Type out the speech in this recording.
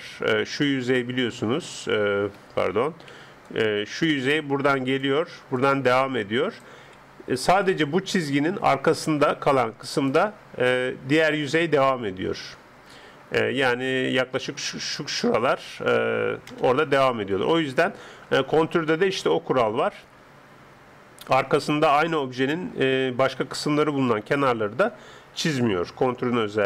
Şu yüzey biliyorsunuz, şu yüzey buradan geliyor, buradan devam ediyor. Sadece bu çizginin arkasında kalan kısımda diğer yüzey devam ediyor. Yani yaklaşık şu şuralar orada devam ediyorlar. O yüzden kontürde de işte o kural var. Arkasında aynı objenin başka kısımları bulunan kenarları da çizmiyor. Kontürün özelliği.